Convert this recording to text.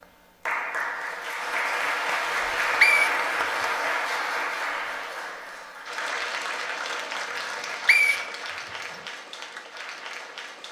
(no speech)